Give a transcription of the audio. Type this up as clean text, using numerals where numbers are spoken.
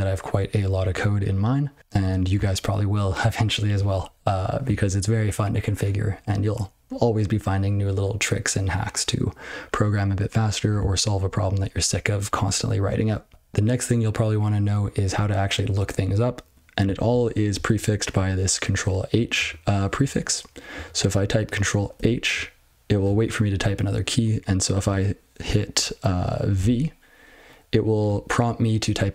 that I have quite a lot of code in mine, and you guys probably will eventually as well, because it's very fun to configure, and you'll always be finding new little tricks and hacks to program a bit faster or solve a problem that you're sick of constantly writing out. The next thing you'll probably want to know is how to actually look things up, and it all is prefixed by this Control-H prefix. So if I type Control-H, it will wait for me to type another key, and so if I hit V, it will prompt me to type